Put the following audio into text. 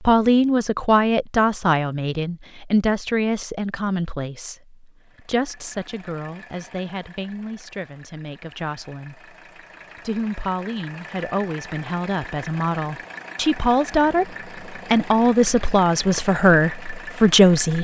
Pauline was a quiet, docile maiden, industrious and commonplace, just such a girl as they had vainly striven to make of Jocelyn, to whom Pauline had always been held up as a model. She Paul's daughter? And all this applause was for her, for Josie.